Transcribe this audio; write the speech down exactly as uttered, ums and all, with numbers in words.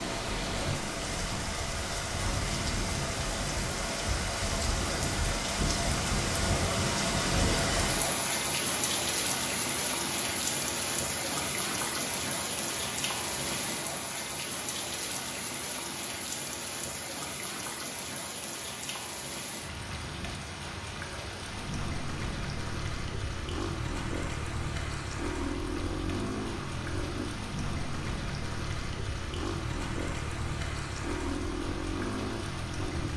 (no speech)